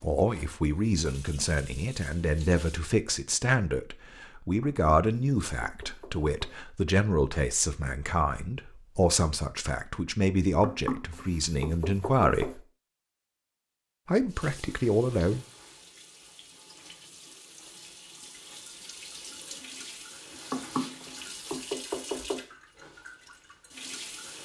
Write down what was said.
or if we reason concerning it and endeavour to fix its standard, we regard a new fact, to wit, the general tastes of mankind, or some such fact which may be the object of reasoning and inquiry. I'm practically all alone.